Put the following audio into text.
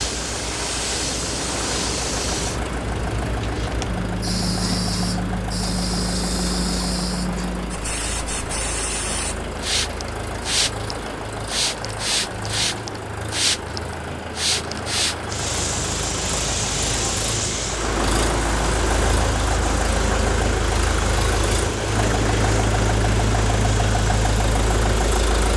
(no speech)